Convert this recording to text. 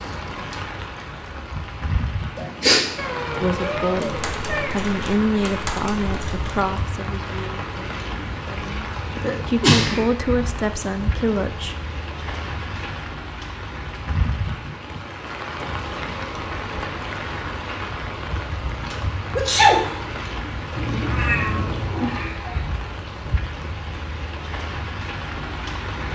was a bull having emanated upon it a cross of the year 427. She told to her stepson Kilhuch,